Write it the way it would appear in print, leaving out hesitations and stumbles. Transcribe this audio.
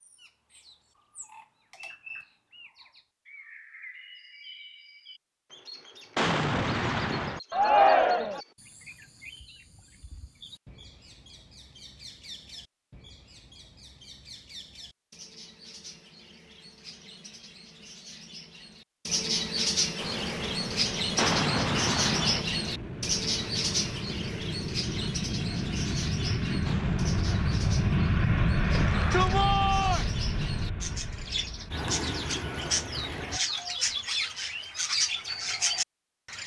(no speech)